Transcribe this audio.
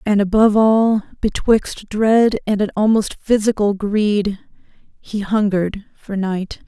And above all, betwixt dread and an almost physical greed, he hungered for night.